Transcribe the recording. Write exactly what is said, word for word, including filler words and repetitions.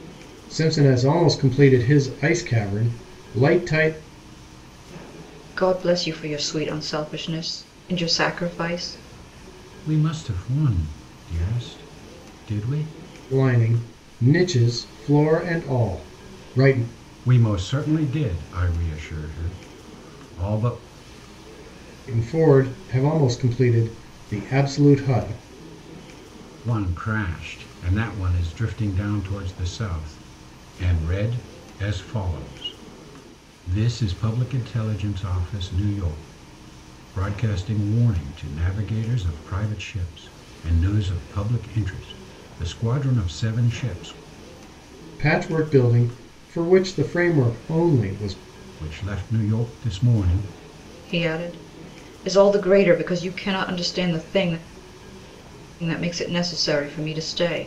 Simpson has almost completed his ice cavern. Light type. God bless you for your sweet unselfishness and your sacrifice. We must have won, dearest. Did we? Lining, niches, floor and all. Right. We most certainly did, I reassured her. All but... and Ford have almost completed the absolute H U D. One crashed, and that one is drifting down towards the south, and read as follows. This is Public Intelligence Office, New York, broadcasting warning to navigators of private ships and news of public interest. The squadron of seven ships. Patchwork building, for which the framework only was... which left New York this morning, he added, is all the greater because you cannot understand the thing that makes it necessary for me to stay.